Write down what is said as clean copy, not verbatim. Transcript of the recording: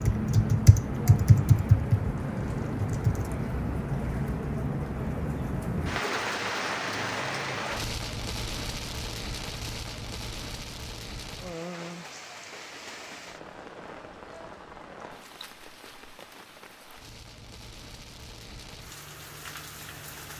(no speech)